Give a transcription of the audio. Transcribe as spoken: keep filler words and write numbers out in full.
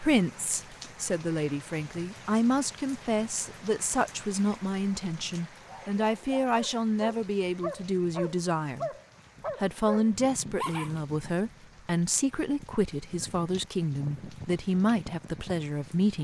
"Prince," said the lady frankly, "I must confess that such was not my intention, and I fear I shall never be able to do as you desire," had fallen desperately in love with her, and secretly quitted his father's kingdom, that he might have the pleasure of meeting